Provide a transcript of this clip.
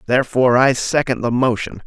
Therefore, I second the motion.